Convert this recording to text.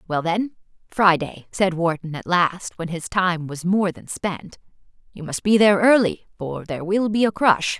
"Well then, Friday," said Wharton at last, when his time was more than spent. "You must be there early, for there will be a crush.